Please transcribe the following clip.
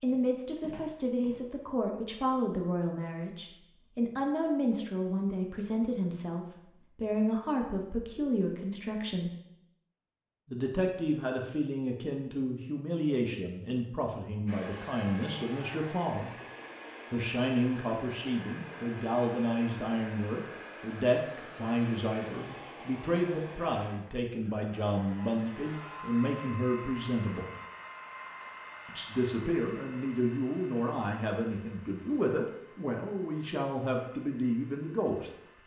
In the midst of the festivities at the court which followed the royal marriage, an unknown minstrel one day presented himself, bearing a harp of peculiar construction. The detective had a feeling akin to humiliation in profiting by the kindness of Mr. Fogg. Her shining copper sheathing, her galvanized ironwork, her deck white as ivory, betrayed the pride taken by John Bunsby in making her presentable. "It's disappeared, and neither you nor I have anything to do with it. Well, we shall have to believe in the ghost.